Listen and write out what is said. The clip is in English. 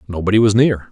Nobody was near.